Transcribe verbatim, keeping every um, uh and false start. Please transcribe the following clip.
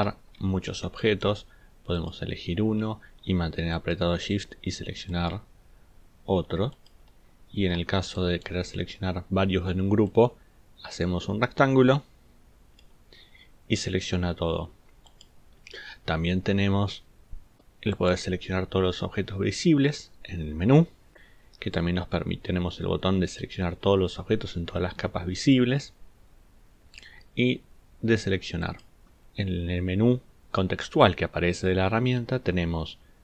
muchos objetos, podemos elegir uno y mantener apretado Shift y seleccionar otro. Y en el caso de querer seleccionar varios en un grupo, hacemos un rectángulo y selecciona todo. También tenemos el poder seleccionar todos los objetos visibles en el menú, que también nos permite, tenemos el botón de seleccionar todos los objetos en todas las capas visibles y de seleccionar. En el menú contextual que aparece de la herramienta tenemos